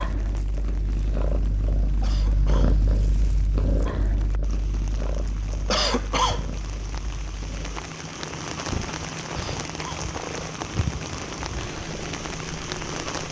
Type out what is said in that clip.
(no speech)